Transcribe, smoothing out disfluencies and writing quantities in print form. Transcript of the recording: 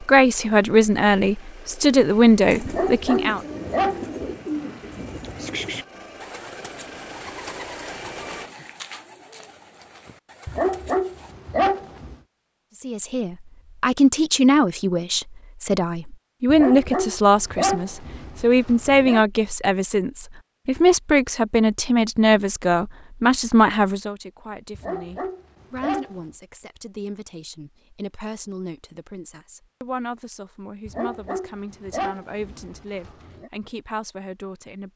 Grace, who had risen early, stood at the window, looking out. "See us here. I can teach you now if you wish," said I. "You wouldn't look at us last Christmas, so we've been saving our gifts ever since. If Miss Briggs had been a timid, nervous girl, matters might have resulted quite differently." Brandon at once accepted the invitation in a personal note to the princess. One other sophomore whose mother was coming to the town of Overton to live and keep house for her daughter in a